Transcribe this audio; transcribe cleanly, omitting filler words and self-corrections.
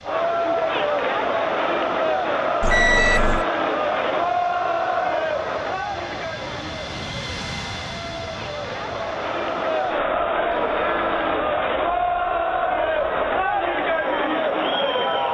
(no speech)